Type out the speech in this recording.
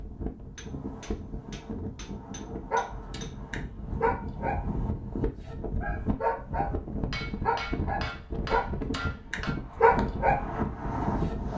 (no speech)